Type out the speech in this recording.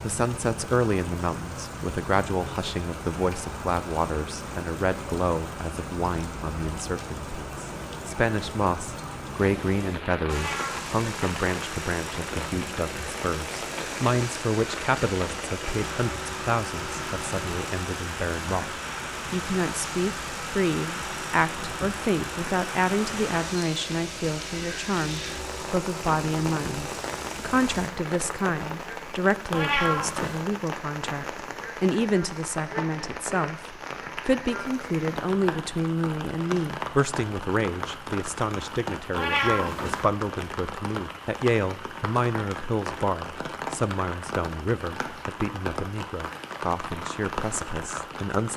The sun sets early in the mountains, with a gradual hushing of the voice of glad waters and a red glow as of wine on the encircling peaks. Spanish moss, gray-green and feathery, hung from branch to branch of the huge Douglas firs. Mines for which capitalists have paid hundreds of thousands have suddenly ended in barren rock. You cannot speak, breathe, act, or think without adding to the admiration I feel for your charm, both of body and mind. A contract of this kind, directly opposed to the legal contract, and even to the sacrament itself, could be concluded only between Louis and me. Bursting with rage, the astonished dignitary of Yale was bundled into a canoe. At Yale, a miner of Hill's Bar, some miles down the river, had beaten up a Negro. Off in sheer precipice, an